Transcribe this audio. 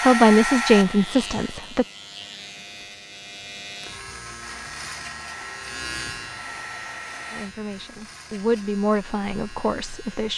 held by Mrs. Jane's insistence. The information would be mortifying, of course, if they